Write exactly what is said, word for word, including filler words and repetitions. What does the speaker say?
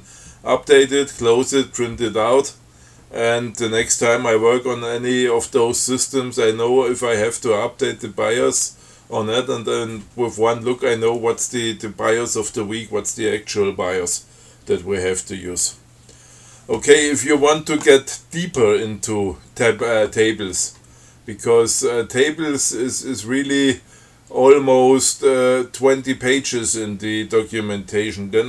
update it, close it, print it out, and the next time I work on any of those systems, I know if I have to update the BIOS on it, and then with one look I know what's the, the BIOS of the week, what's the actual BIOS that we have to use. Okay, if you want to get deeper into tab uh, tables, because uh, tables is, is really almost uh, twenty pages in the documentation, then